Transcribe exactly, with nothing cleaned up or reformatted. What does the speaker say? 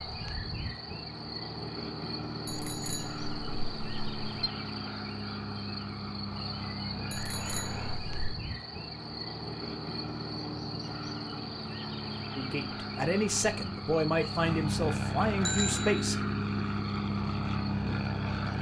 At any second, the boy might find himself flying through space.